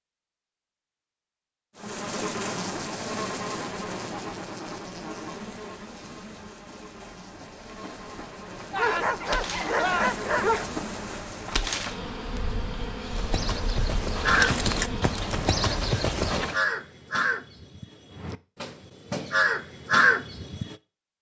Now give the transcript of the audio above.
(no speech)